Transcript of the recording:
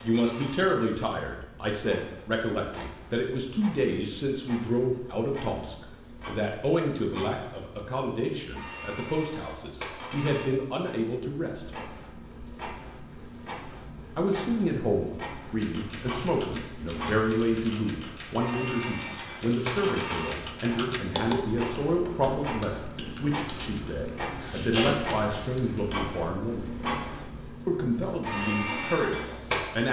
"You must be terribly tired," I said, recollecting that it was 2 days since we drove out of Tomsk, and that owing to the lack of accommodation at the post houses, we had been unable to rest. I was sitting at home, reading and smoking in a very lazy mood one winter's evening, when the servant girl entered and handed me a soiled, crumpled letter, which, she said, had been left by a strange-looking foreign woman. We were compelled to leave hurriedly, and